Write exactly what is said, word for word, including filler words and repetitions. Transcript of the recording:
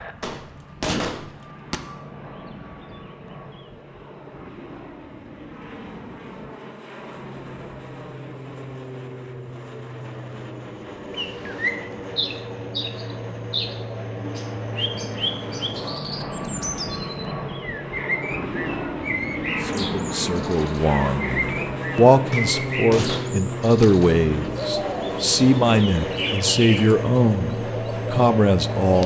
Circle, circle, one. Walk henceforth in other ways. See my neck and save your own. Comrades all,